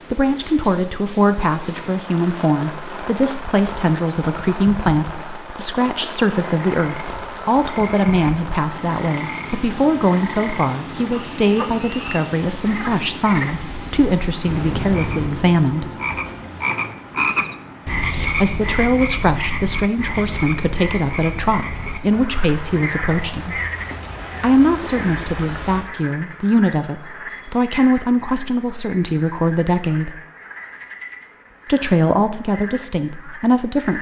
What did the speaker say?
The branch contorted to afford passage for a human form, the displaced tendrils of a creeping plant, the scratched surface of the earth, all told that a man had passed that way. But before going so far, he was stayed by the discovery of some fresh sign, too interesting to be carelessly examined. As the trail was fresh, the strange horseman could take it up at a trot, in which pace he was approaching. I am not certain as to the exact year, the unit of it, though I can with unquestionable certainty record the decade. A trail altogether distinct and of a different